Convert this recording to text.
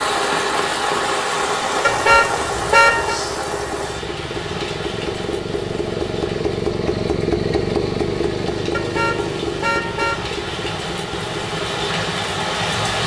(no speech)